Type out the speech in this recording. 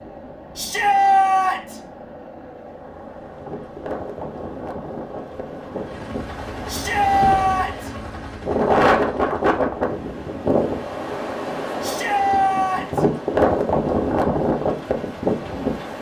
Shit! Shit! Shit!